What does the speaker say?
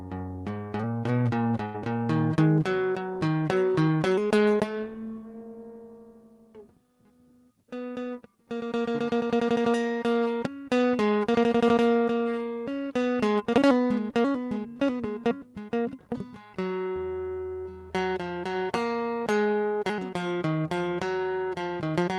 (no speech)